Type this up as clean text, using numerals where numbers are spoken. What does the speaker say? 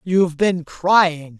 You've been crying.